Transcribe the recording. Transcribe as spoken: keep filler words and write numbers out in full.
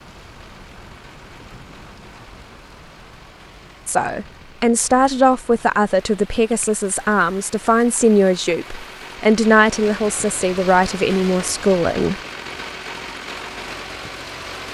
So, and started off with the other to the Pegasus's arms to find Senor Jupe, and deny to little Sissy the right of any more schooling.